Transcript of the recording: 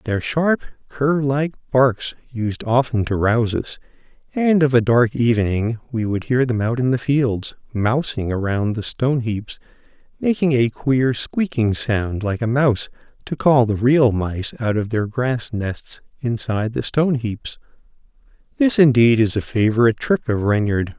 Their sharp, cur-like barks used often to rouse us, and of a dark evening we would hear them out in the fields, mousing around the stone heaps, making a queer squeaking sound like a mouse to call the real mice out of their grass nests inside the stone heaps. This indeed is a favorite trick of Reynard,